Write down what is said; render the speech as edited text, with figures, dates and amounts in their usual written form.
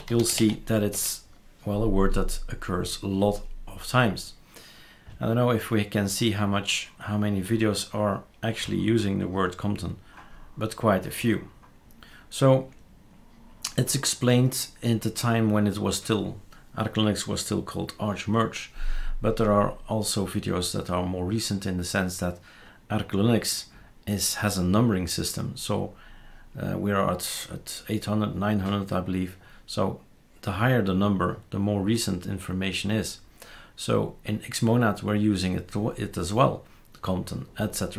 you'll see that it's, well, a word that occurs a lot of times. I don't know if we can see how many videos are actually using the word Compton, but quite a few. So it's explained in the time when it was still, Article Linux was still called Arch Merge, but there are also videos that are more recent in the sense that Arch Linux has a numbering system. So we are at 800, 900, I believe. So the higher the number, the more recent information is. So in Xmonad we're using it as well, Compton, etc.